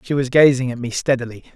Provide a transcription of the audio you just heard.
She was gazing at me steadily.